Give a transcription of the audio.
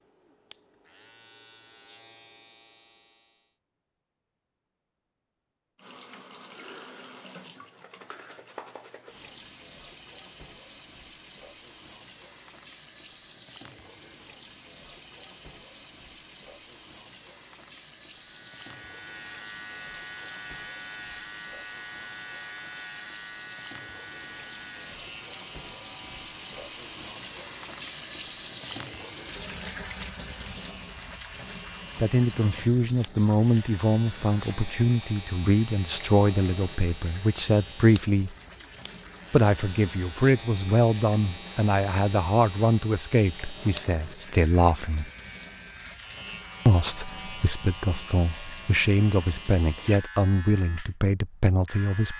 That in the confusion of the moment Yvonne found opportunity to read and destroy the little paper, which said briefly, "But I forgive you, for it was well done, and I had a hard run to escape," he said, still laughing. "Lost," whispered Gaston, ashamed of his panic, yet unwilling to pay the penalty of his